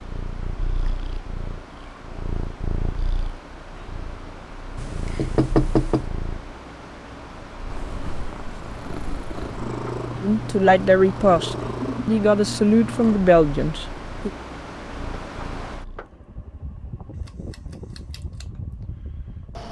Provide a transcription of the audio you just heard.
To light their repast. He got a salute from the Belgians.